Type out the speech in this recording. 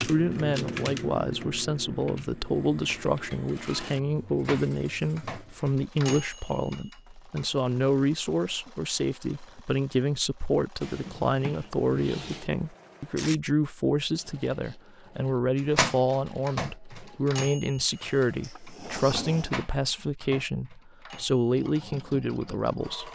Prudent men likewise were sensible of the total destruction which was hanging over the nation from the English Parliament, and saw no resource or safety but in giving support to the declining authority of the king. Secretly drew forces together and were ready to fall on Ormond, who remained in security, trusting to the pacification so lately concluded with the rebels.